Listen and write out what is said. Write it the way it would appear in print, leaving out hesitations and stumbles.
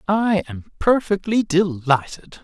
I am perfectly delighted.